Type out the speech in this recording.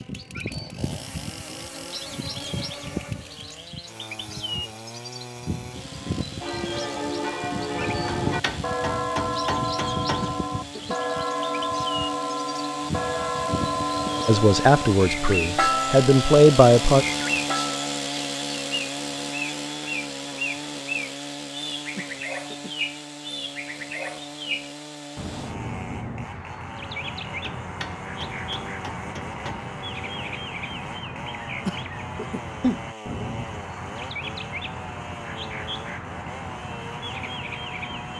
as was afterwards proved, had been played by a part.